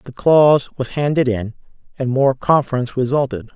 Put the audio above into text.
The clause was handed in, and more conference resulted.